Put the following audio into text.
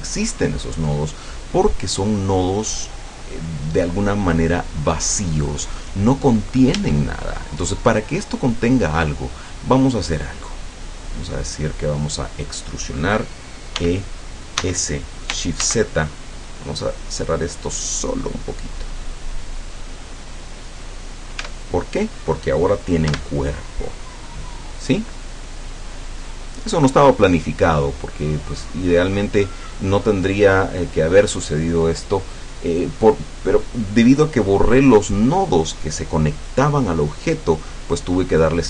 existen esos nodos porque son nodos de alguna manera vacíos, no contienen nada. Entonces, para que esto contenga algo, vamos a hacer algo. Vamos a decir que vamos a extrusionar ES Shift Z. Vamos a cerrar esto solo un poquito. ¿Por qué? Porque ahora tienen cuerpo, ¿sí? Eso no estaba planificado, porque pues idealmente no tendría que haber sucedido esto, pero debido a que borré los nodos que se conectaban al objeto, pues tuve que darles